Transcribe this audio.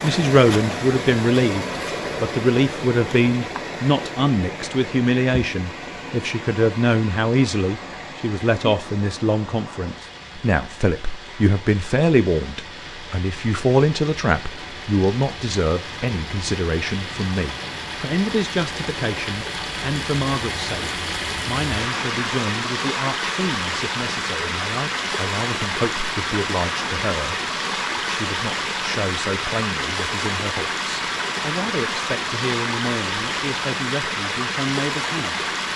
Mrs. Rowland would have been relieved, but the relief would have been not unmixed with humiliation if she could have known how easily she was let off in this long conference. "Now, Philip, you have been fairly warned, and if you fall into the trap, you will not deserve any consideration from me. For Enderby's justification, and for Margaret's sake, my name shall be joined with the Archqueen's if necessary, may I?" I rather think Hope would be obliged to her. She would not show so plainly what is in her thoughts. "I rather expect to hear in the morning that she has taken refuge in some neighbour's house.